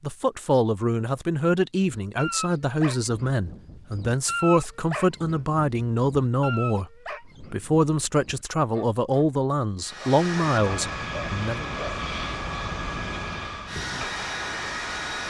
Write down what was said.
The footfall of ruin hath been heard at evening outside the houses of men, and thenceforth comfort and abiding know them no more. Before them stretcheth travel over all the lands, long miles, and never